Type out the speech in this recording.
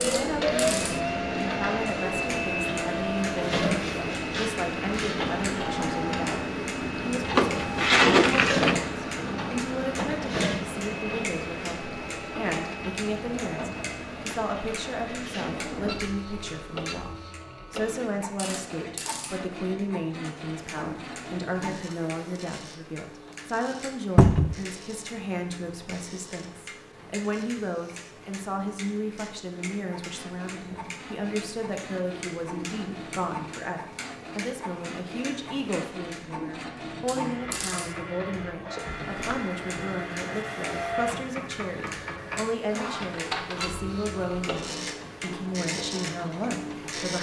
Looking at the mirrors, he saw a picture of himself lifting the picture from the wall. So Sir Lancelot escaped, but the queen remained in the king's power, and Arthur could no longer doubt her guilt. Silent from joy, the prince kissed her hand to express his thanks, and when he rose and saw his new reflection in the mirrors which surrounded him, he understood that Curlicue was indeed gone forever. At this moment, a huge eagle flew into the room, holding in its talons a golden branch, upon which were growing what looked like clusters of cherries. Only every cherry was a single glowing apple, and King Orange, she now won,